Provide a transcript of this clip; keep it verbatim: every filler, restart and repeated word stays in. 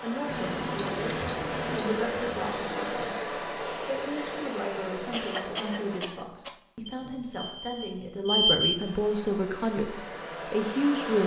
He found himself standing in the library at Borlsover Conduit, a huge room